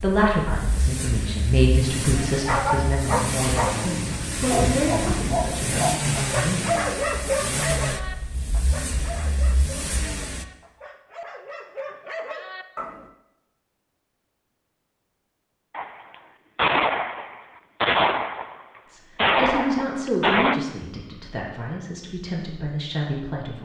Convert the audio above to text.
The latter part of this information made Mr. Boots' active memory Yet he was not so religiously addicted to that vice as to be tempted by the shabby plight of